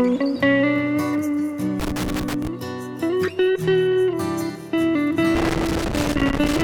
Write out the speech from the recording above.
(no speech)